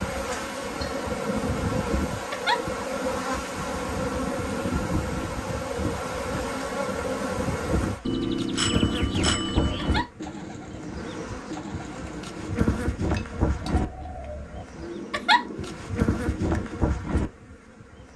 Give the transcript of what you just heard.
(no speech)